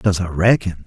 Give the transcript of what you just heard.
'Cause I reckon